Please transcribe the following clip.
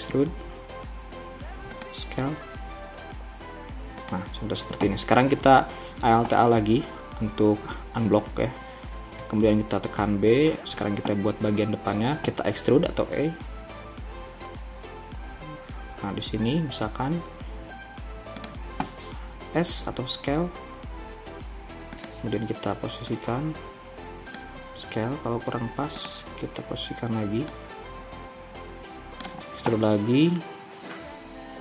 extrude, scale. Nah, contoh seperti ini. Sekarang kita ALTA lagi untuk unblock ya. Kemudian kita tekan B. Sekarang kita buat bagian depannya, kita extrude atau E. Nah, di sini misalkan S atau scale. Kemudian kita posisikan scale, kalau kurang pas kita posisikan lagi, extrude lagi,